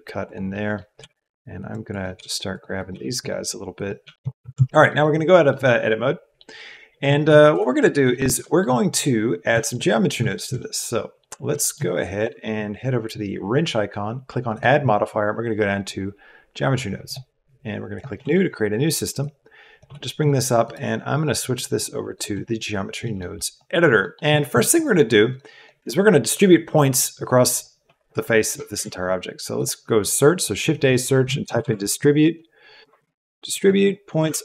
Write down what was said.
cut in there. And I'm going to just start grabbing these guys a little bit. All right, now we're going to go out of edit mode. And what we're going to do is we're going to add some geometry nodes to this. So let's go ahead and head over to the wrench icon, click on Add Modifier, and we're going to go down to Geometry Nodes. And we're going to click New to create a new system. Just bring this up, and I'm going to switch this over to the Geometry Nodes editor. And first thing we're going to do is we're going to distribute points across the face of this entire object. So let's go search, so Shift-A, search, and type in distribute. Distribute points